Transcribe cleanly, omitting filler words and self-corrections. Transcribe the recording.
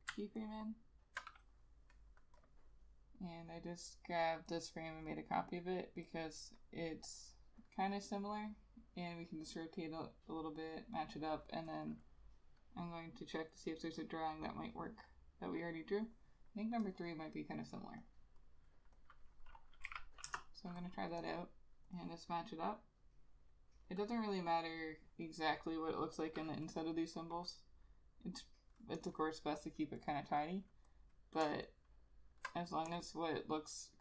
keyframe in. And I just grabbed this frame and made a copy of it because it's kind of similar. And we can just rotate it a little bit, match it up, and then I'm going to check to see if there's a drawing that might work that we already drew. I think number 3 might be kind of similar. So I'm going to try that out and just match it up. It doesn't really matter exactly what it looks like in the inside of these symbols. It's of course best to keep it kind of tiny, but as long as what looks